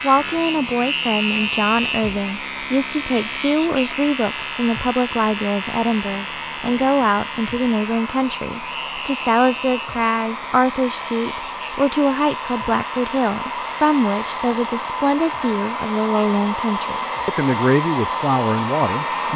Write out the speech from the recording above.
Walter and a boyfriend named John Irving used to take 2 or 3 books from the public library of Edinburgh and go out into the neighboring country, to Salisbury Crags, Arthur's Seat, or to a height called Blackford Hill, from which there was a splendid view of the lowland country. Cook in the gravy with flour and water.